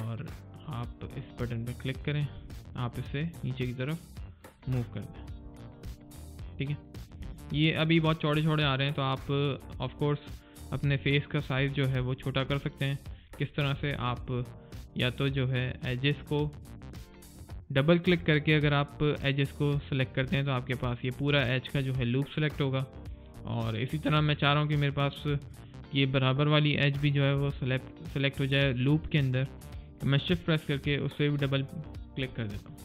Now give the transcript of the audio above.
और आप इस बटन पर क्लिक करें, आप इसे नीचे की तरफ मूव कर दें। ठीक है, ये अभी बहुत चौड़े चौड़े आ रहे हैं, तो आप ऑफ कोर्स अपने फेस का साइज़ जो है वो छोटा कर सकते हैं। किस तरह से, आप या तो जो है एजेस को डबल क्लिक करके अगर आप एजेस को सिलेक्ट करते हैं तो आपके पास ये पूरा एज का जो है लूप सेलेक्ट होगा। और इसी तरह मैं चाह रहा हूँ कि मेरे पास ये बराबर वाली एज भी जो है वो सेलेक्ट हो जाए लूप के अंदर, तो मैं शिफ्ट प्रेस करके उस पर भी डबल क्लिक कर देता हूँ।